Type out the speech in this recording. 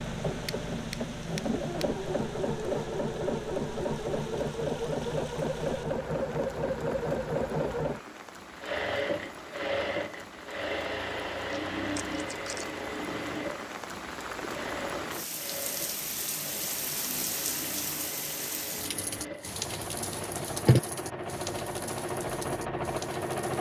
(no speech)